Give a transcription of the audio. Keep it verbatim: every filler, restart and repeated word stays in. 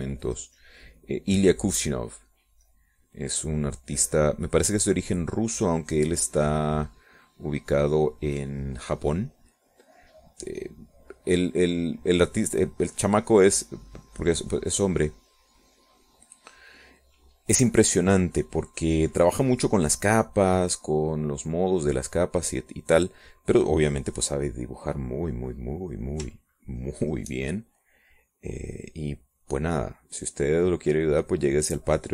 Eh, Ilya Kuvchinov es un artista, me parece que es de origen ruso, aunque él está ubicado en Japón. Eh, el, el, el artista, el, el chamaco es, porque es, es hombre, es impresionante porque trabaja mucho con las capas, con los modos de las capas y, y tal, pero obviamente pues sabe dibujar muy, muy, muy, muy, muy bien. Eh, y pues nada, si usted lo quiere ayudar, pues lléguese al Patreon.